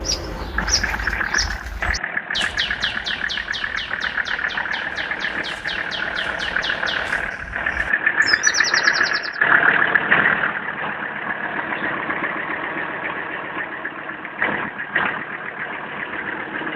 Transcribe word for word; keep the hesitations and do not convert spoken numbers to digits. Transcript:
(no speech)